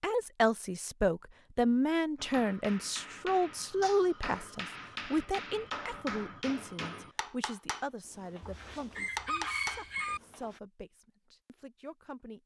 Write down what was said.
As Elsie spoke, the man turned and strolled slowly past us, with that ineffable insolence which is the other side of the flunkey's insufferable self-abasement. Inflict your company